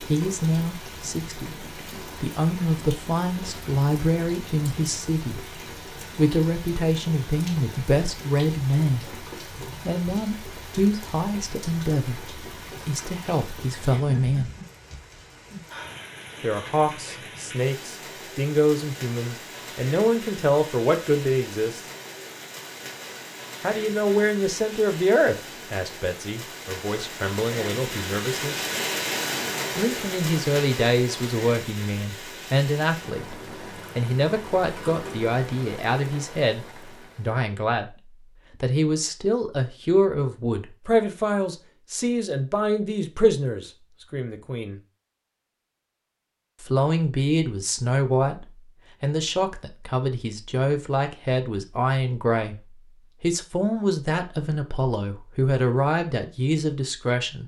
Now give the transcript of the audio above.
He is now 60, the owner of the finest library in his city, with a reputation of being the best read man, and one whose highest endeavour is to help his fellow man. There are hawks, snakes, dingoes, and humans, and no one can tell for what good they exist. "How do you know we're in the center of the earth?" asked Betsy, her voice trembling a little through nervousness. Lincoln in his early days was a working man and an athlete, and he never quite got the idea out of his head, and I am glad, that he was still a hewer of wood. "Private Files, seize and bind these prisoners!" screamed the Queen. Flowing beard was snow white, and the shock that covered his Jove-like head was iron grey. His form was that of an Apollo who had arrived at years of discretion,